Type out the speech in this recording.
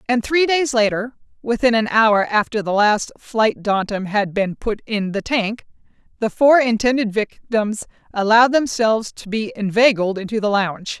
And 3 days later, within an hour after the last flight Dontum had been put in the tank, the 4 intended victims allowed themselves to be inveigled into the lounge.